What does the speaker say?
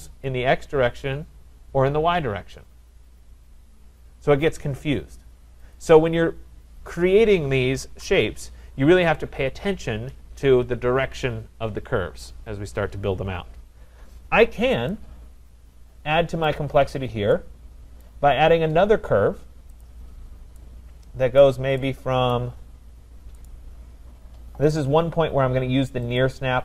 in the x direction or in the y direction. So it gets confused. So when you're creating these shapes, you really have to pay attention to the direction of the curves as we start to build them out. I can add to my complexity here by adding another curve that goes maybe from, this is one point where I'm going to use the near snap